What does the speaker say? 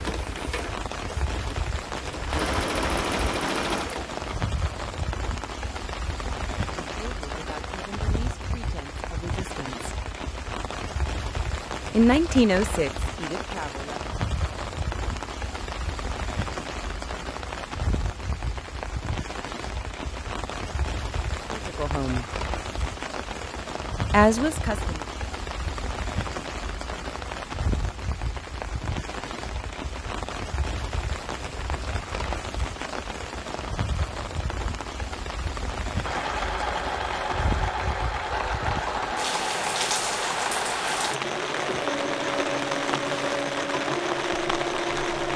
In 1906, Edith Cavell left. Physical home. As was customary.